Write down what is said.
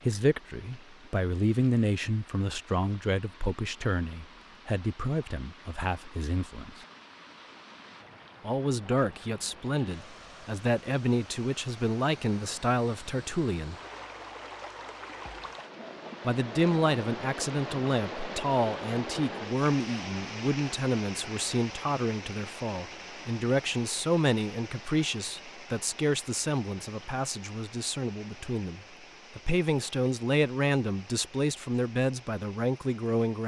His victory, by relieving the nation from the strong dread of popish tyranny, had deprived him of half his influence. All was dark yet splendid, as that ebony to which has been likened the style of Tertullian. By the dim light of an accidental lamp, tall, antique, worm-eaten, wooden tenements were seen tottering to their fall, in directions so many and capricious that scarce the semblance of a passage was discernible between them. The paving stones lay at random, displaced from their beds by the rankly growing grass.